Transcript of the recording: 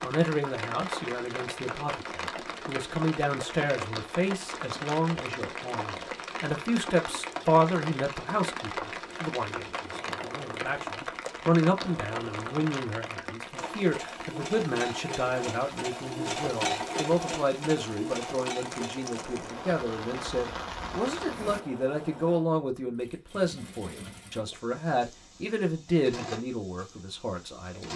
On entering the house, you ran against the apothecary, who was coming downstairs with a face as long as your arm, and a few steps farther he met the housekeeper, the winemaker, the bachelor, running up and down and wringing her hands for fear that the good man should die without making his will. He multiplied misery by throwing uncongenial people together, and then said, "Wasn't it lucky that I could go along with you and make it pleasant for you, just for a hat, even if it did the needlework of his heart's idle